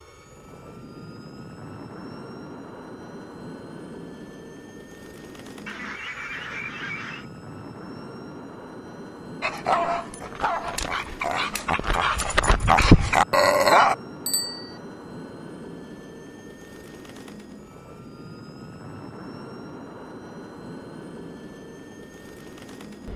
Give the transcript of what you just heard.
(no speech)